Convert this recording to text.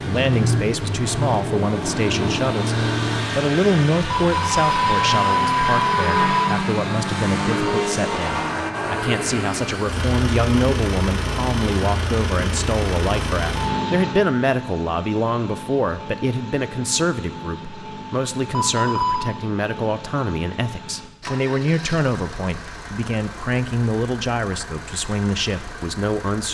Landing space was too small for one of the station's shuttles, but a little Northport-Southport shuttle was parked there after what must have been a difficult set-down. I can't see how such a reformed young noblewoman calmly walked over and stole a life raft. There had been a medical lobby long before, but it had been a conservative group, mostly concerned with protecting medical autonomy and ethics. When they were near turnover point, he began cranking the little gyroscope to swing the ship. It was no unsupervised